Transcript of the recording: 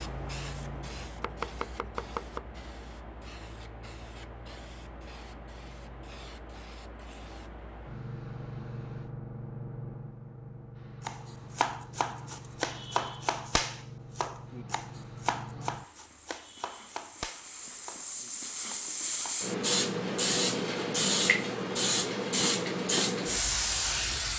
(no speech)